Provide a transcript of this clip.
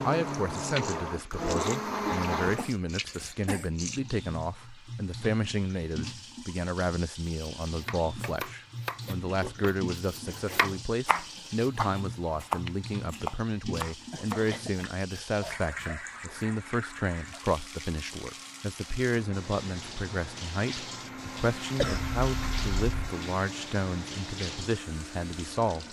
I of course assented to this proposal, and in a very few minutes the skin had been neatly taken off, and the famishing natives began a ravenous meal on the raw flesh. When the last girder was thus successfully placed, no time was lost in linking up the permanent way, and very soon I had the satisfaction of seeing the first train cross the finished work. As the piers and abutments progressed in height, the question of how to lift the large stones into their positions had to be solved.